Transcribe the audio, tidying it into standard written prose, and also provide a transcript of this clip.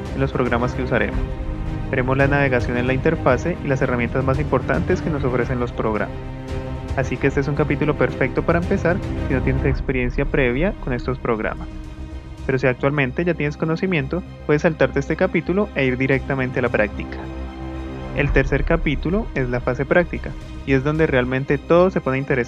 en los programas que usaremos. Veremos la navegación en la interfase y las herramientas más importantes que nos ofrecen los programas. Así que este es un capítulo perfecto para empezar si no tienes experiencia previa con estos programas. Pero si actualmente ya tienes conocimiento, puedes saltarte este capítulo e ir directamente a la práctica. El tercer capítulo es la fase práctica, y es donde realmente todo se pone interesante.